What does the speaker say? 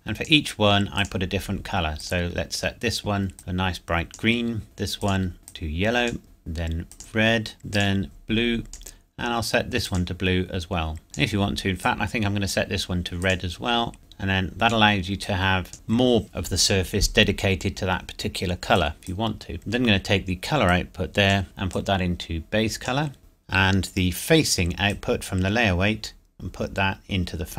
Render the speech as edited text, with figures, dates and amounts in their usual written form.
And for each one I put a different color. So let's set this one a nice bright green, this one to yellow, then red, then blue, and I'll set this one to blue as well. If you want to, in fact I think I'm going to set this one to red as well, and then that allows you to have more of the surface dedicated to that particular color if you want to. I'm then going to take the color output there and put that into base color, and the facing output from the layer weight and put that into the